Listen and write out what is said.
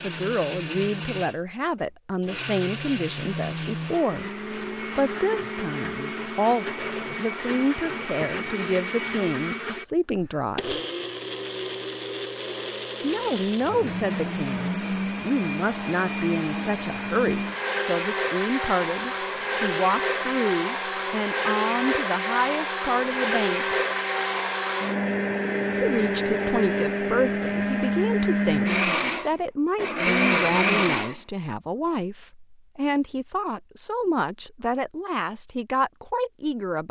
The girl agreed to let her have it on the same conditions as before. But this time, also, the queen took care to give the king a sleeping draught. "No, no," said the king. "You must not be in such a hurry." So the stream parted, he walked through and on to the highest part of the bank. When he reached his 25th birthday, he began to think that it might be rather nice to have a wife. And he thought so much that at last he got quite eager about